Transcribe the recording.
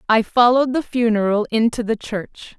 I followed the funeral into the church.